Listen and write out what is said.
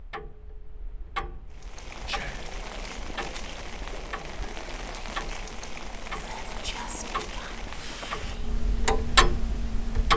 Just